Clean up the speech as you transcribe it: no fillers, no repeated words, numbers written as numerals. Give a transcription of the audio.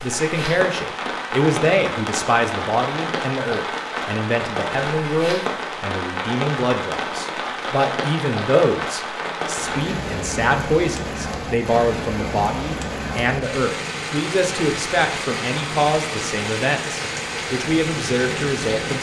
the sick and perishing. It was they who despised the body and the earth, and invented the heavenly world and the redeeming blood drops. But even those sweet and sad poisons they borrowed from the body and the earth leads us to expect from any cause the same events, which we have observed to result from